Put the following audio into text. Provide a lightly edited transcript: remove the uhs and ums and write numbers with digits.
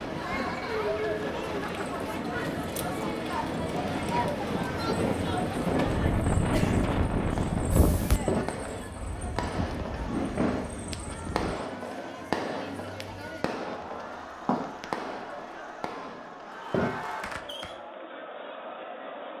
(no speech)